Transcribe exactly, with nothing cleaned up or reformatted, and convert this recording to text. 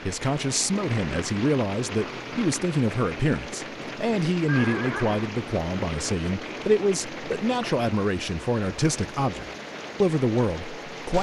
His conscience smote him as he realized that he was thinking of her appearance, and he immediately quieted the qualm by saying that it was natural admiration for an artistic object all over the world